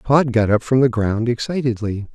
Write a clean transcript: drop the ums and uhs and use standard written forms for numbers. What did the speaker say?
Pod got up from the ground excitedly.